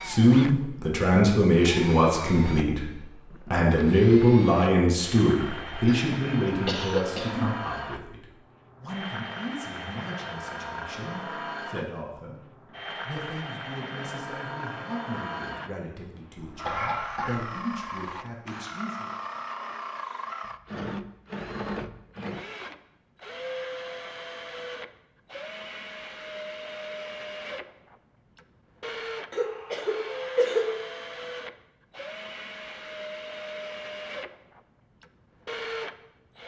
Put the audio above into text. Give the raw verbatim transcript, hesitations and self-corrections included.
Soon the transformation was complete, and a noble lion stood, patiently waiting for us to come out with it. "One can easily imagine a situation," said Arthur, "where things would necessarily have no weight relatively to each other, though each would have its usual..."